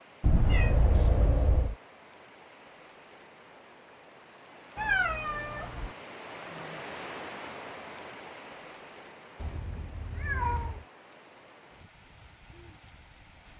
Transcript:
(no speech)